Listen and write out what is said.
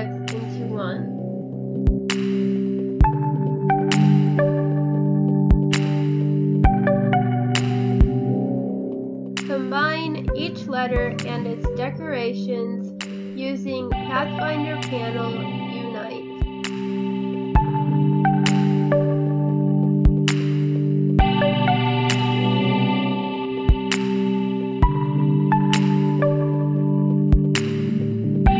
into 1. Combine each letter and its decorations using Pathfinder Panel Unite.